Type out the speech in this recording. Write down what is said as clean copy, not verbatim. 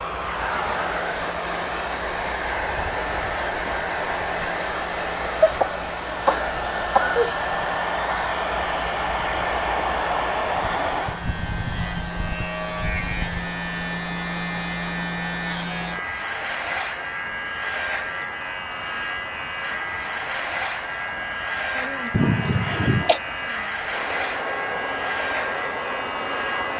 (no speech)